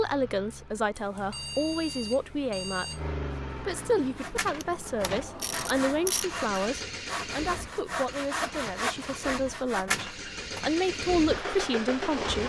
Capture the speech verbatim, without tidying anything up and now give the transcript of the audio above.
Elegance, as I tell her, always is what we aim at. But still, you could put out the best service, and arrange some flowers, and ask cook what there is for dinner that she could send us for lunch, and make it all look pretty and impromptu.